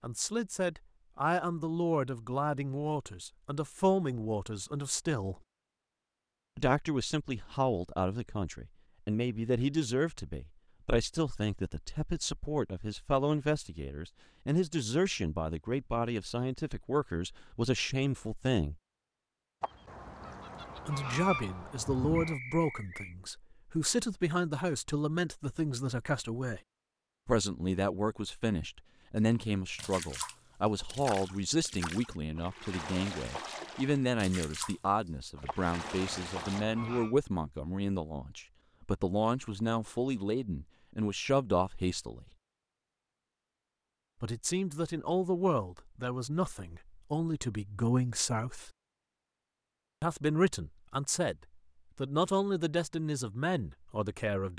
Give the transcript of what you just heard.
And Slid said, I am the Lord of gliding waters, and of foaming waters, and of still. The doctor was simply howled out of the country, and maybe that he deserved to be, but I still think that the tepid support of his fellow investigators and his desertion by the great body of scientific workers was a shameful thing. And Jabin is the Lord of broken things, who sitteth behind the house to lament the things that are cast away. Presently that work was finished, and then came a struggle. I was hauled, resisting weakly enough, to the gangway. Even then I noticed the oddness of the brown faces of the men who were with Montgomery in the launch. But the launch was now fully laden, and was shoved off hastily. But it seemed that in all the world there was nothing, only to be going south. It hath been written and said, that not only the destinies of men are the care of